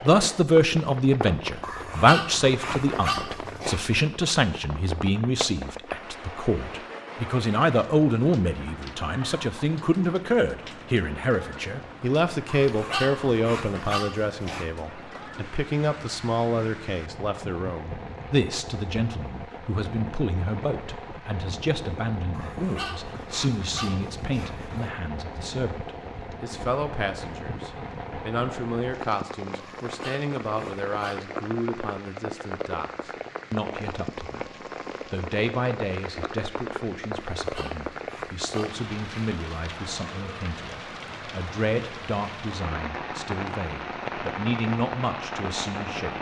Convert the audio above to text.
Thus the version of the adventure vouchsafed to the aunt sufficient to sanction his being received at the court, because in either olden or medieval times such a thing couldn't have occurred here in Herefordshire. He left the cable carefully open upon the dressing table, and picking up the small leather case, left the room. This to the gentleman who has been pulling her boat, and has just abandoned the oars as soon as seeing its painter in the hands of the servant. His fellow passengers, in unfamiliar costumes, were standing about with their eyes glued upon the distant docks. Not yet up to that, though day by day as his desperate fortunes press upon him, his thoughts are being familiarized with something akin to it. A dread, dark design, still vague, but needing not much to assume shape.